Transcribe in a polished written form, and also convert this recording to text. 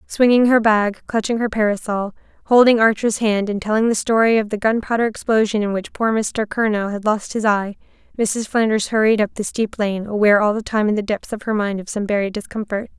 swinging her bag, clutching her parasol, holding Archer's hand and telling the story of the gunpowder explosion in which poor Mr. Curnow had lost his eye, Mrs. Flanders hurried up the steep lane, aware all the time in the depths of her mind of some buried discomfort.